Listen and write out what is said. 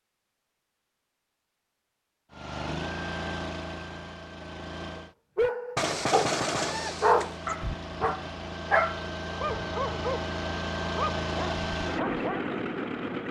(no speech)